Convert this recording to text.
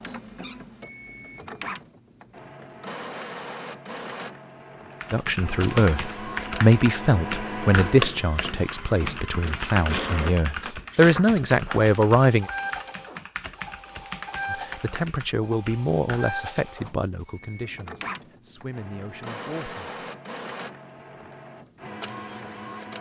Conduction through Earth may be felt when a discharge takes place between a cloud and the Earth. There is no exact way of arriving. The temperature will be more or less affected by local conditions. Swim in the ocean of water.